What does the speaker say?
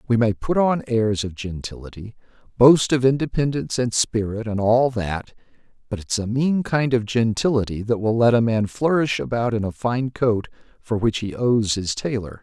We may put on airs of gentility, boast of independence and spirit and all that, but it's a mean kind of gentility that will let a man flourish about in a fine coat for which he owes his tailor.